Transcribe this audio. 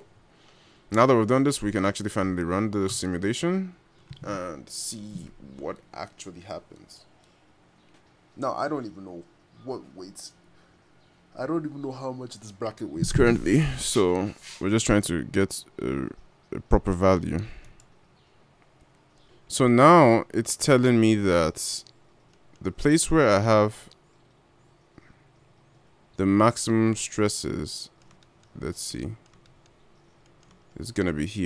Now that we've done this, we can actually finally run the simulation and see what actually happens. Now, I don't even know what weights. I don't even know how much this bracket weighs currently. So we're just trying to get a proper value. So now it's telling me that the place where I have the maximum stresses, let's see, is gonna be here.